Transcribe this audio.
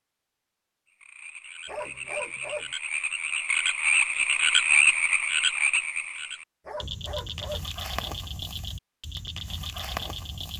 (no speech)